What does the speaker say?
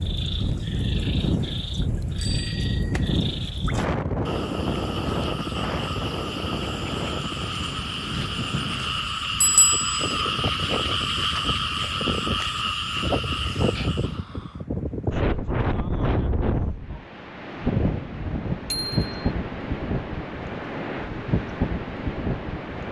(no speech)